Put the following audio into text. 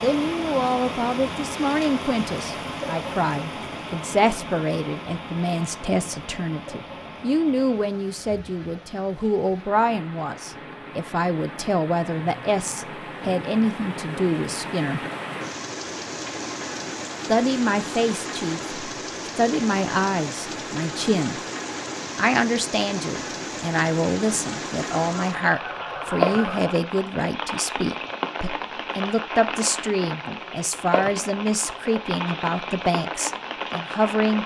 "They knew all about it this morning, Quintus," I cried, exasperated at the man's taciturnity. "You knew when you said you would tell who O'Brien was, if I would tell whether the S had anything to do with Skinner." "Study my face, Chief. Study my eyes, my chin. I understand you, and I will listen with all my heart, for you have a good right to speak." And looked up the stream as far as the mist creeping about the banks and hovering